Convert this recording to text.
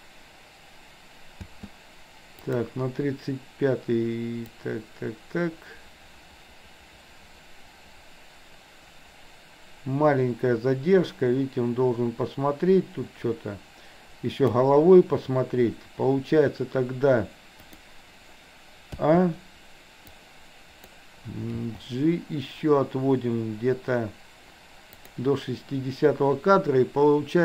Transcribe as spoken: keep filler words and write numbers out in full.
Так, на тридцать пятый, так, так, так. Маленькая задержка, видите, он должен посмотреть тут что-то, еще головой посмотреть. Получается тогда А, G еще отводим где-то до шестидесятого кадра, и получается